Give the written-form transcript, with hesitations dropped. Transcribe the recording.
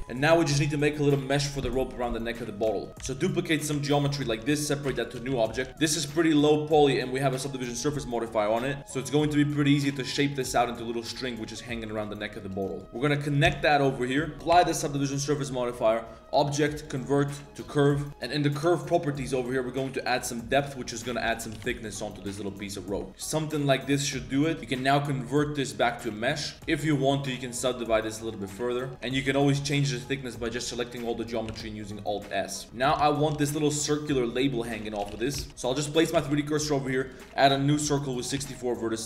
And now we just need to make a little mesh for the rope around the neck of the bottle. So duplicate some geometry like this, separate that to a new object. This is pretty low poly and we have a subdivision surface modifier on it. So it's going to be pretty easy to shape this out into a little string which is hanging around the neck of the bottle. We're going to connect that over here, apply the subdivision surface modifier, object, convert to curve. And in the curve properties over here, we're going to add some depth, which is going to add some thickness onto this little piece of rope. Something like this should do it. You can now convert this back to a mesh. If you want to, you can subdivide this a little bit further. And you can always change the thickness by just selecting all the geometry and using Alt-S. Now I want this little circular label hanging off of this. So I'll just place my 3D cursor over here, add a new circle with 64 vertices.